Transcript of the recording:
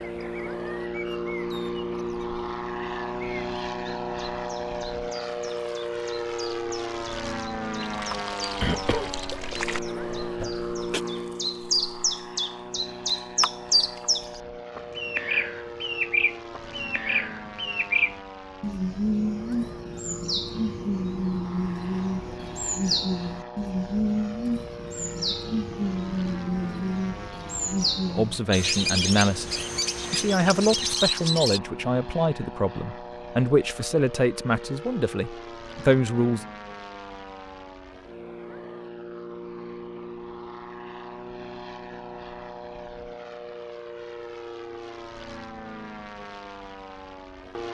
Observation and analysis. You see, I have a lot of special knowledge which I apply to the problem, and which facilitates matters wonderfully. Those rules...